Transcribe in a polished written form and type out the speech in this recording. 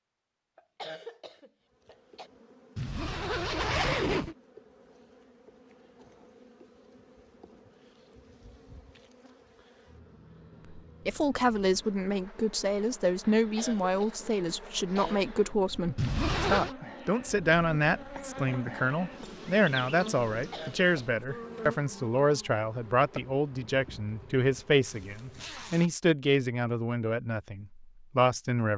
If all cavaliers wouldn't make good sailors, there is no reason why all sailors should not make good horsemen. Stop. Don't sit down on that, exclaimed the colonel. There now, that's all right. The chair's better. Reference to Laura's trial had brought the old dejection to his face again, and he stood gazing out of the window at nothing, lost in reverie.